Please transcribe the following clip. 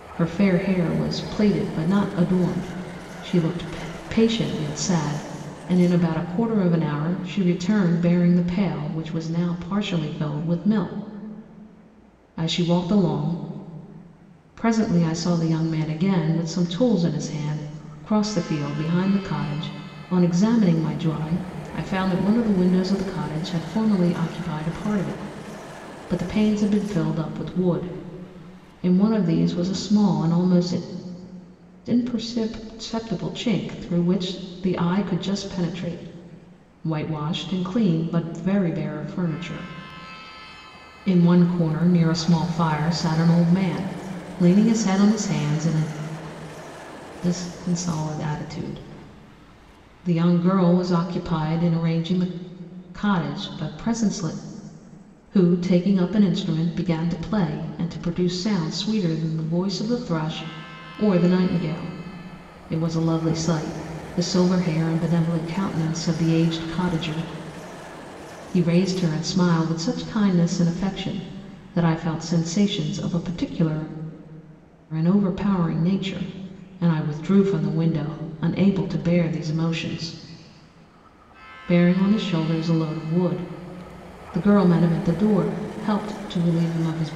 Her fair hair was plaited but not adorned. She looked patient yet sad, and in about a quarter of an hour she returned bearing the pail, which was now partially filled with milk. As she walked along, presently I saw the young man again, with some tools in his hand, cross the field behind the cottage. On examining my drawing, I found that one of the windows of the cottage had formerly occupied a part of it, but the panes had been filled up with wood. In one of these was a small and almost imperceptible chink through which the eye could just penetrate, whitewashed and clean, but very bare of furniture. In one corner, near a small fire, sat an old man, leaning his head on his hands in a disconsolate attitude. The young girl was occupied in arranging the cottage, but presently, who, taking up an instrument, began to play, and to produce sounds sweeter than the voice of the thrush or the nightingale. It was a lovely sight, the silver hair and benevolent countenance of the aged cottager. He raised her and smiled with such kindness and affection that I felt sensations of a particular and overpowering nature, and I withdrew from the window, unable to bear these emotions. Bearing on his shoulders a load of wood, the girl met him at the door, helped to relieve him of his